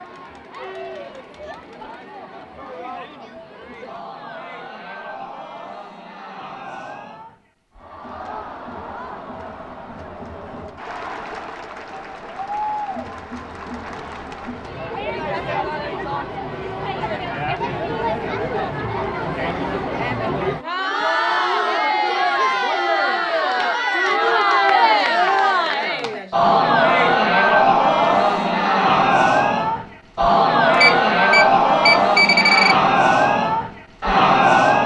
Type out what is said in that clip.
(no speech)